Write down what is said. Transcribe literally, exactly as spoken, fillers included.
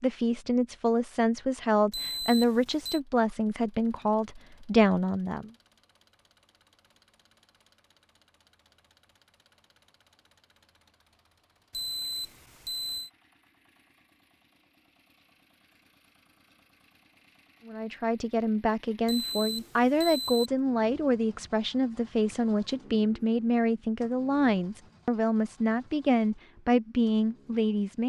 The feast in its fullest sense was held, and the richest of blessings had been called down on them. When I tried to get him back again for you, either that golden light or the expression of the face on which it beamed made Mary think of the lines, "Moorville must not begin by being lady's maid."